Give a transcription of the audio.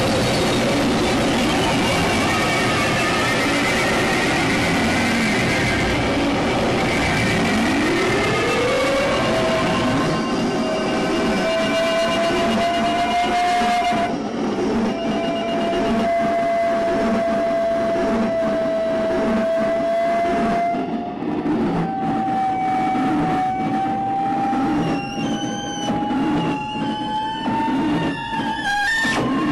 (no speech)